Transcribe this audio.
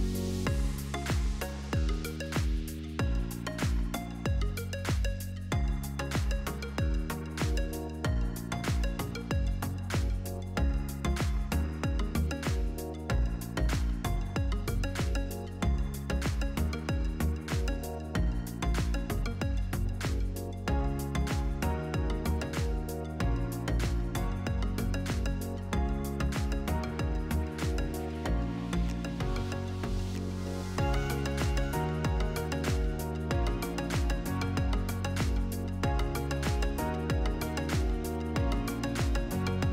(no speech)